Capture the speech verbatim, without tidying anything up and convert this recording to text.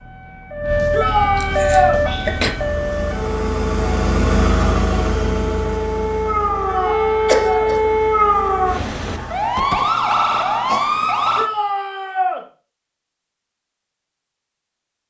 (no speech)